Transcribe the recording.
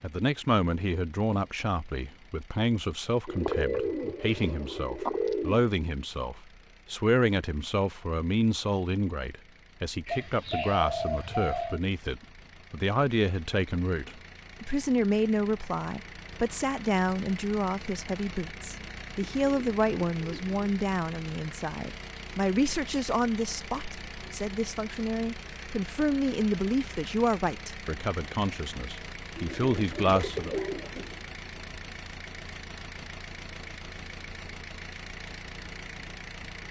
At the next moment he had drawn up sharply, with pangs of self-contempt, hating himself, loathing himself, swearing at himself for a mean-souled ingrate, as he kicked up the grass and the turf beneath it. But the idea had taken root. The prisoner made no reply, but sat down and drew off his heavy boots. The heel of the right one was worn down on the inside. "My researches on this spot," said this functionary, "confirm me in the belief that you are right." Recovered consciousness. He filled his glass to the...